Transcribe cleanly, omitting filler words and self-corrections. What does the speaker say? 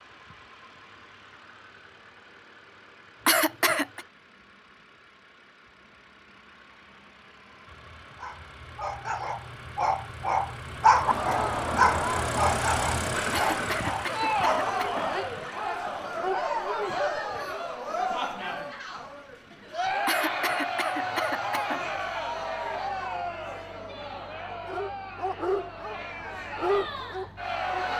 (no speech)